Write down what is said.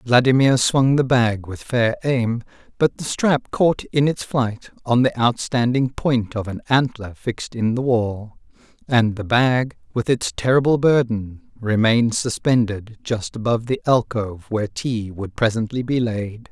Vladimir swung the bag with fair aim, but the strap caught in its flight on the outstanding point of an antler fixed in the wall, and the bag, with its terrible burden, remained suspended just above the alcove where tea would presently be laid.